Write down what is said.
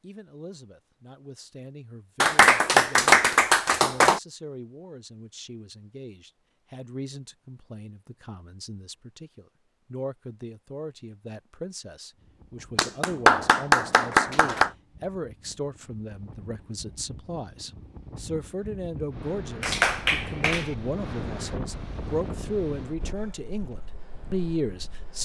Even Elizabeth, notwithstanding her vigorous and the necessary wars in which she was engaged, had reason to complain of the commons in this particular. Nor could the authority of that princess, which was otherwise almost absolute, ever extort from them the requisite supplies. Sir Ferdinando Gorges, who commanded one of the vessels, broke through and returned to England. 20 years